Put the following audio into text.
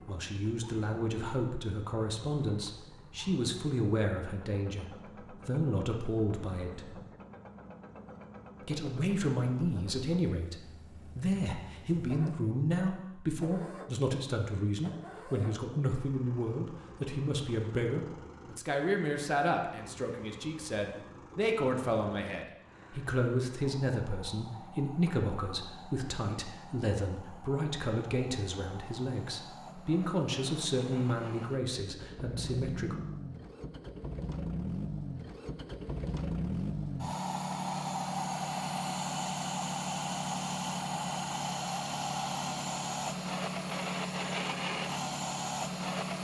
While she used the language of hope to her correspondents, she was fully aware of her danger, though not appalled by it. "Get away from my knees at any rate. There, he'll be in the room now. Before, does not it stand to reason, when he's got nothing in the world, that he must be a beggar?" Skrymir sat up and, stroking his cheek, said, "The acorn fell on my head." He clothed his nether person in knickerbockers with tight, leathern, bright-coloured gaiters round his legs, being conscious of certain manly graces and symmetrical.